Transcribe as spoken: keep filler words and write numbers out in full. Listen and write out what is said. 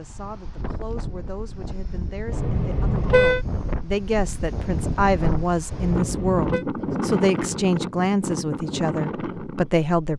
saw that the clothes were those which had been theirs in the other world. They guessed that Prince Ivan was in this world, so they exchanged glances with each other, but they held their